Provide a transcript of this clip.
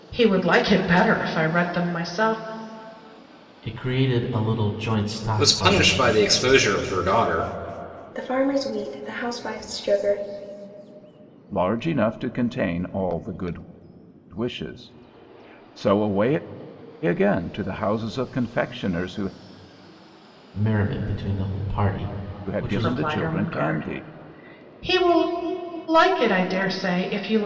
He would like it better if I read them myself. It created a little joint stock. Was punished by the exposure of her daughter. The farmer's wheat, the housewife's sugar. Large enough to contain all the good wishes. So away again to the houses of confectioners who merriment between the whole party, who had given the children candy. He will like it, I dare say, if you